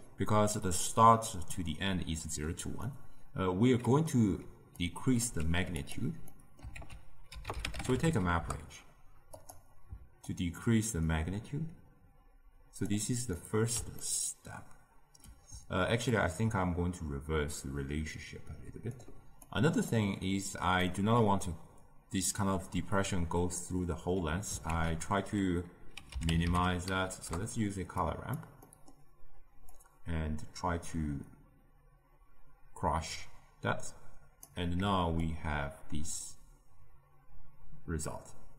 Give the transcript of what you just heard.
because the start to the end is 0 to 1. We are going to decrease the magnitude. So we take a map range to decrease the magnitude. So this is the first step. Actually, I think I'm going to reverse the relationship a little bit. Another thing is I do not want this kind of depression goes through the whole length. I try to minimize that. So let's use a color ramp and try to crush that. And now we have this result.